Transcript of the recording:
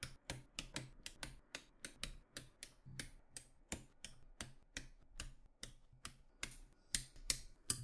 (no speech)